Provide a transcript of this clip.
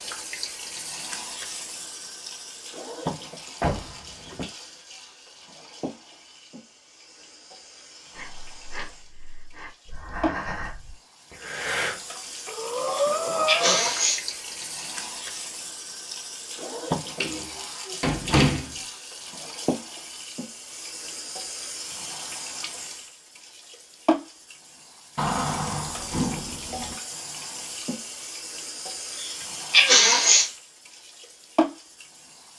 (no speech)